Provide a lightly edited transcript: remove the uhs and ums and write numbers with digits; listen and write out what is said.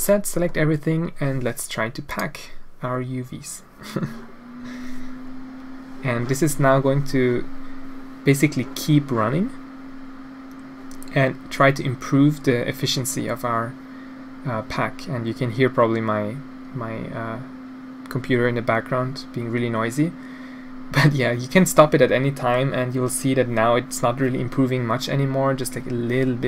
Set, select everything, and let's try to pack our UVs. And this is now going to basically keep running and try to improve the efficiency of our pack. And you can hear probably my computer in the background being really noisy. But yeah, you can stop it at any time and you'll see that now it's not really improving much anymore, just like a little bit.